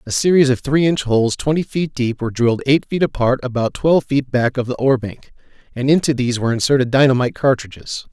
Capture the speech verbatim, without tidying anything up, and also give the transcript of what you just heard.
A series of three inch holes twenty feet deep were drilled eight feet apart about twelve feet back of the ore bank, and into these were inserted dynamite cartridges.